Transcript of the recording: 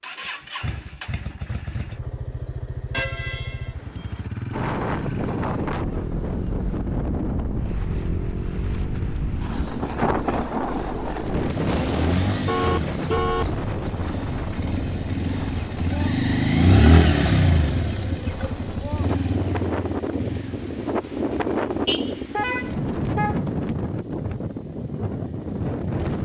(no speech)